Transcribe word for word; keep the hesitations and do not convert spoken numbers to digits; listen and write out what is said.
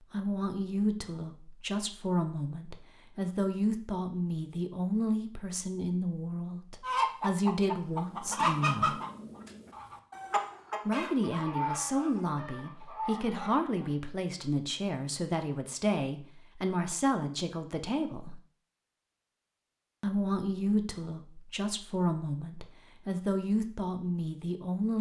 I want you to look, just for a moment, as though you thought me the only person in the world, as you did once in life. Raggedy Andy was so loppy he could hardly be placed in a chair so that he would stay, and Marcella jiggled the table. I want you to look, just for a moment, as though you thought me the only